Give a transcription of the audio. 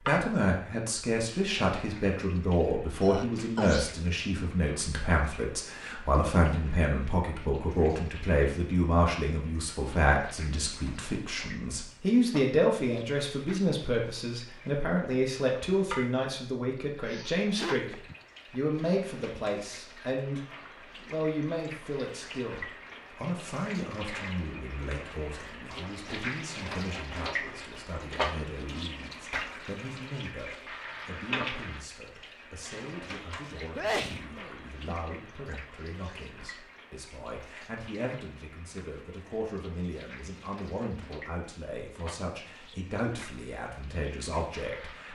Latimer had scarcely shut his bedroom door before he was immersed in a sheaf of notes and pamphlets, while a fountain pen and pocket-book were brought into play for the due marshalling of useful facts and discreet fictions. He used the Adelphi address for business purposes, and apparently he slept 2 or 3 nights of the week at Great James Street. You were made for the place, and, well, you may feel it still. On a fine afternoon in late autumn, he was putting some finishing touches to study a meadow leaves, when his neighbour, Adela Pinsford, assailed the underdoor with loud, peremptory knockings. This boy, and he evidently considered that $250,000 was an unwarrantable outlay for such a doubtfully advantageous object,